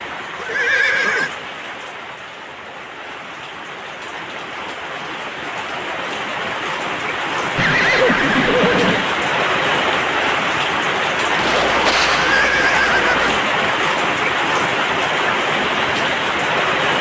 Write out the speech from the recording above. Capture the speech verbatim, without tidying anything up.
(no speech)